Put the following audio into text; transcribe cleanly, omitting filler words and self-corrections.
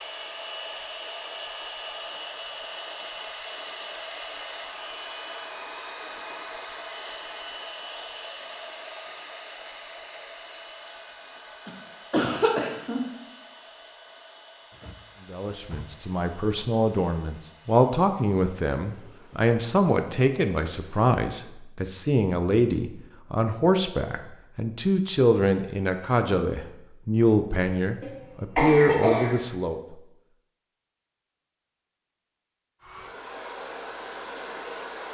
Embellishments to my personal adornments. While talking with them, I am somewhat taken by surprise at seeing a lady on horseback and 2 children in a kajale, mule pannier, appear over the slope.